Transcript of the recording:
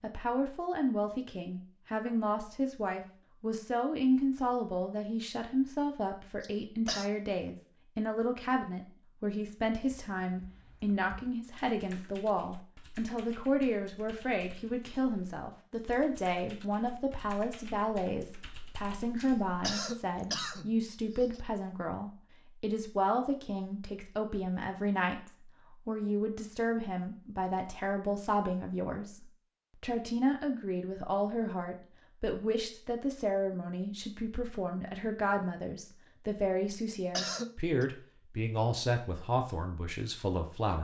A powerful and wealthy king, having lost his wife, was so inconsolable that he shut himself up for 8 entire days in a little cabinet, where he spent his time in knocking his head against the wall, until the courtiers were afraid he would kill himself. The 3rd day, one of the palace valets, passing her by, said, "You stupid peasant girl, it is well the king takes opium every night, or you would disturb him by that terrible sobbing of yours." Troutina agreed with all her heart, but wished that the ceremony should be performed at her godmother's, the fairy Soucier. Appeared, being all set with hawthorn bushes full of flowers.